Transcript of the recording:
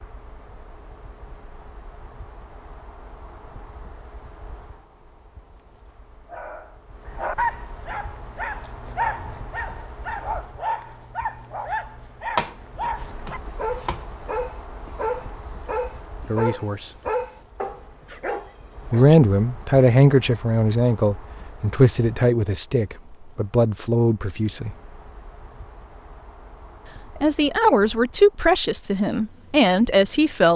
The racehorse. We ran to him, tied a handkerchief around his ankle, and twisted it tight with a stick, but blood flowed profusely. As the hours were too precious to him, and as he felt